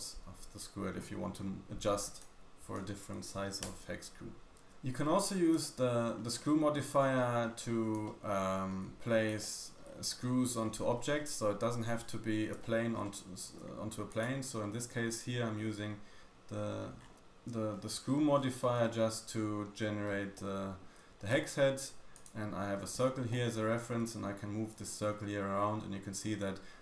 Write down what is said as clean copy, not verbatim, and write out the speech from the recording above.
of the squared if you want to adjust for a different size of hex screw. You can also use the screw modifier to place screws onto objects, so it doesn't have to be a plane onto a plane. So in this case here I'm using the screw modifier just to generate the hex head, and I have a circle here as a reference, and I can move this circle here around, and you can see that